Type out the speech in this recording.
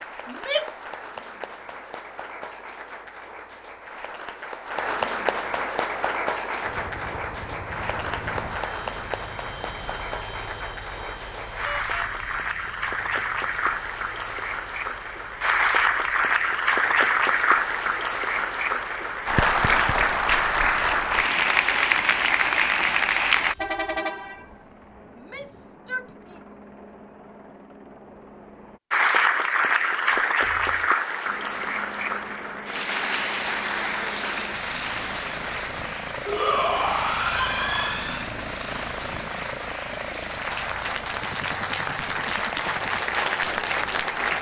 Miss.